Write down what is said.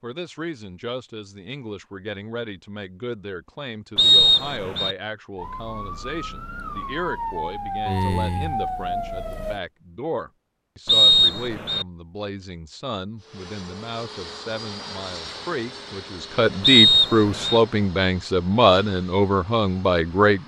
For this reason, just as the English were getting ready to make good their claim to the Ohio by actual colonization, the Iroquois began to let in the French at the back door. They sought relief from the blazing sun within the mouth of 7 Mile Creek, which was cut deep through sloping banks of mud and overhung by great